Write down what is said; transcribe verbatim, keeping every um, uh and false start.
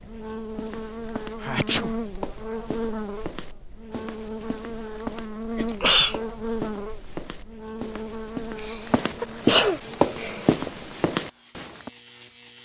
Achoo.